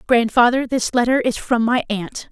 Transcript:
Grandfather, this letter is from my aunt.